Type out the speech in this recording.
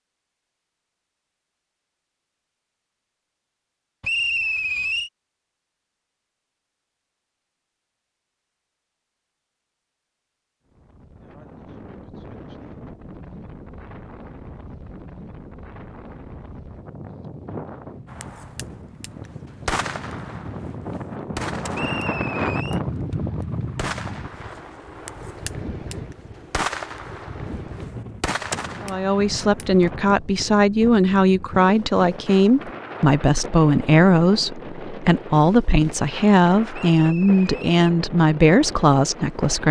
I always slept in your cot beside you, and how you cried till I came. My best bow and arrows, and all the paints I have, and my bear's claws necklace.